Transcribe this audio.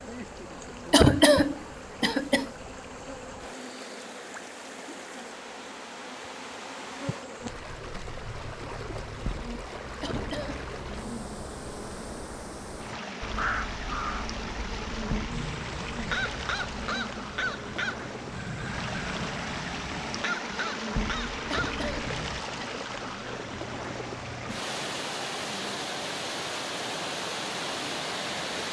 (no speech)